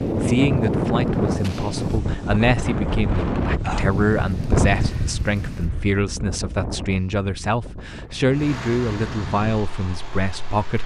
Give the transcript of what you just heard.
Seeing that flight was impossible, unless he became the Black Terror and possessed the strength and fearlessness of that strange other self, Shirley drew a little vial from his breast pocket